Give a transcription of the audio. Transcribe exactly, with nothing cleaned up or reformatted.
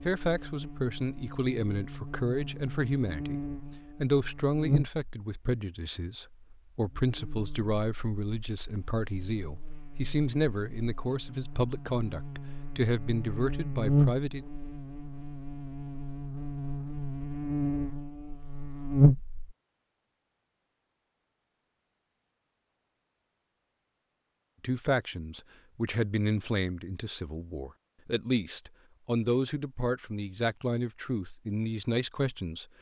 Fairfax was a person equally eminent for courage and for humanity, and though strongly infected with prejudices, or principles derived from religious and party zeal, he seems never, in the course of his public conduct, to have been diverted by private two factions which had been inflamed into civil war. At least, on those who depart from the exact line of truth in these nice questions,